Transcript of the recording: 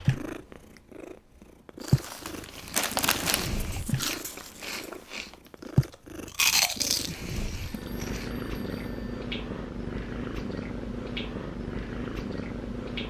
(no speech)